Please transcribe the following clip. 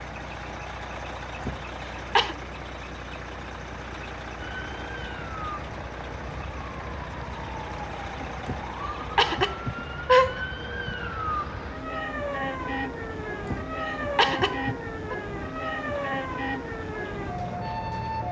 (no speech)